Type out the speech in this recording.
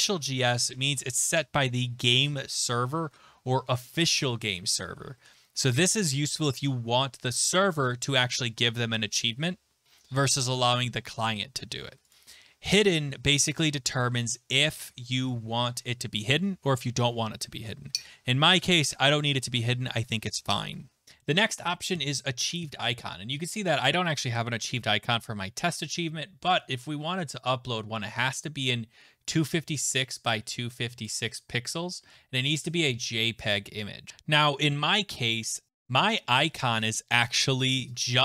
official GS means it's set by the game server or official game server. So this is useful if you want the server to actually give them an achievement versus allowing the client to do it. Hidden basically determines if you want it to be hidden or if you don't want it to be hidden. In my case, I don't need it to be hidden. I think it's fine. The next option is achieved icon. And you can see that I don't actually have an achieved icon for my test achievement, but if we wanted to upload one, it has to be in 256 by 256 pixels, and it needs to be a JPEG image. Now, in my case, my icon is actually just